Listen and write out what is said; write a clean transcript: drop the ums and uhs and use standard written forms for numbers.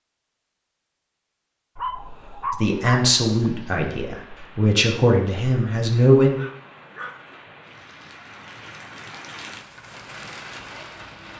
The absolute idea, which according to him has no